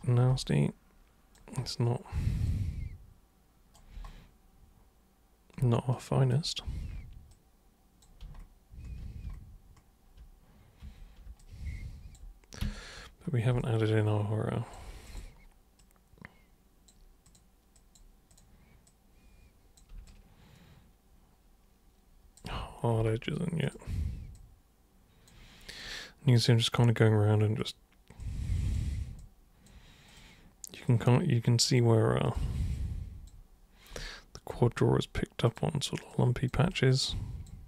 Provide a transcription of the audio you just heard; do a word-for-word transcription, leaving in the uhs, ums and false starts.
nasty. It's not not our finest. But we haven't added in our horror. Hard edges in yet. You can see I'm just kind of going around and just you can kind of, you can see where uh, the quad drawer is picked up on sort of lumpy patches.